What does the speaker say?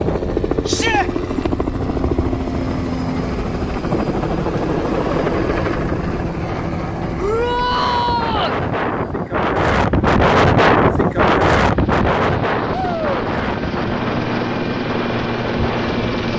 Shit!